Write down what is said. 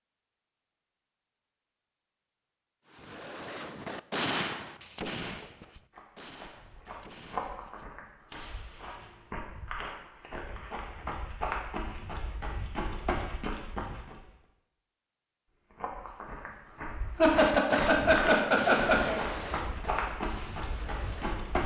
(no speech)